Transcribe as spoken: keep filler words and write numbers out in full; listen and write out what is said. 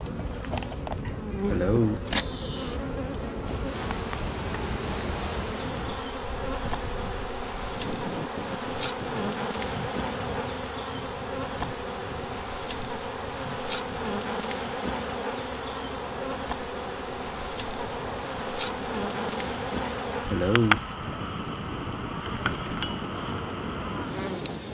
Hello. Hello.